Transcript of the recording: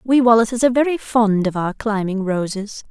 We Wallaces are very fond of our climbing roses.